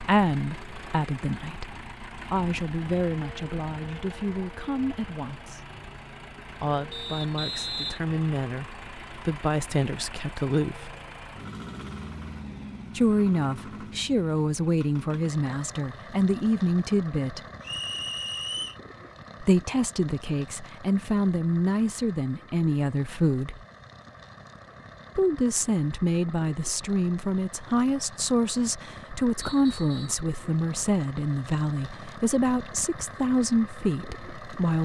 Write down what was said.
"And," added the knight, "I shall be very much obliged if you will come at once." Awed by Mark's determined manner, the bystanders kept aloof. Sure enough, Shiro was waiting for his master and the evening tidbit. They tested the cakes and found them nicer than any other food. The descent made by the stream from its highest sources to its confluence with the Merced in the valley is about 6,000 feet, while